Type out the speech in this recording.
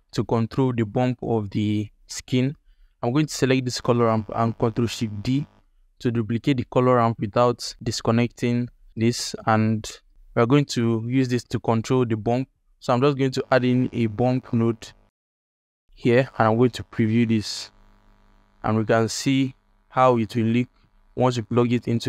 to control the bump of the skin. I'm going to select this color ramp and Ctrl+Shift+D to duplicate the color ramp without disconnecting this, and we're going to use this to control the bump. So I'm just going to add in a bump node here, and I'm going to preview this, and we can see how it will look once we plug it into